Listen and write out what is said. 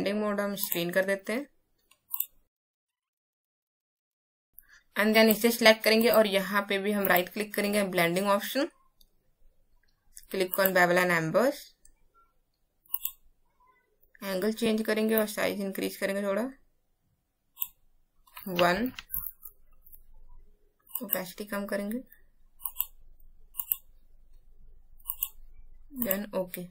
Blending mode हम screen कर देते हैं एंड देन इसे सिलेक्ट करेंगे और यहाँ पे भी हम राइट क्लिक करेंगे blending option, click on bevel and एम्बर्स, angle change करेंगे और साइज इंक्रीज करेंगे थोड़ा 1, ओपेसिटी कम करेंगे, देन ओके।